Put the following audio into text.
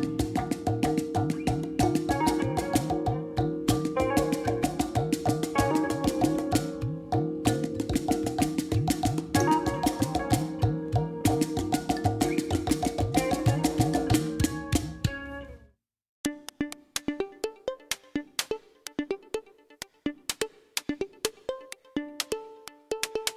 (no speech)